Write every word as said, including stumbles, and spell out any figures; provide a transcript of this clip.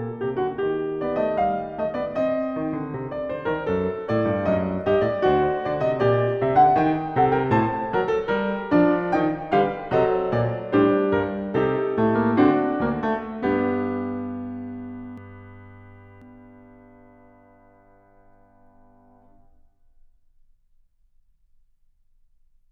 (no speech)